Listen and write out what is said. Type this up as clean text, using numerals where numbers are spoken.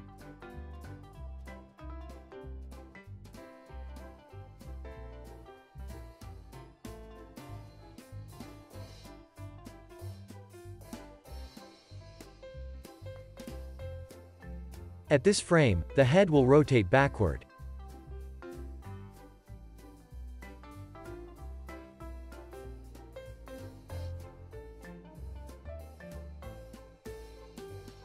At this frame, the head will rotate backward.